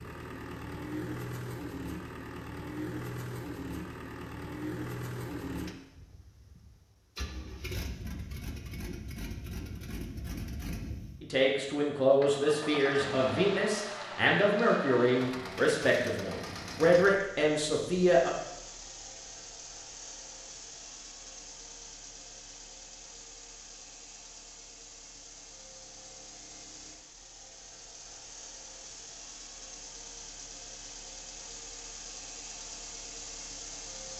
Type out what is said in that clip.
Takes to enclose the spheres of Venus and of Mercury, respectively. Frederick and Sophia.